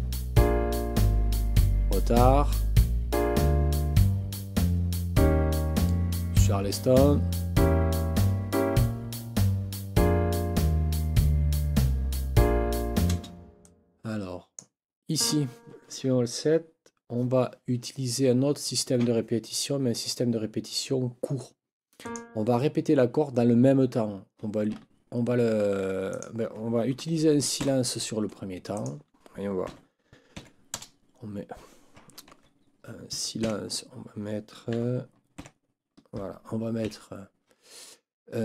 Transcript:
Retard. Charleston. Alors, ici, si on le set, on va utiliser un autre système de répétition, mais un système de répétition court. On va répéter l'accord dans le même temps. On va utiliser un silence sur le premier temps. Voyons voir. On met un silence. On va mettre. Voilà. On va mettre